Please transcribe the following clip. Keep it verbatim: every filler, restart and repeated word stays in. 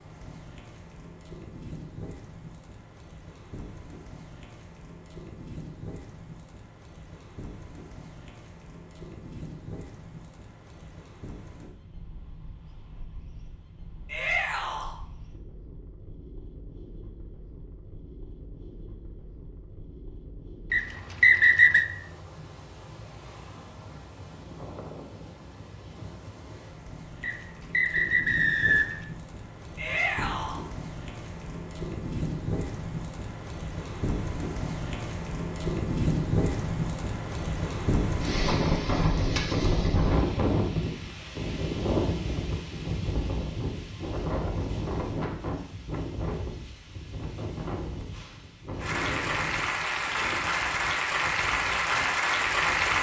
(no speech)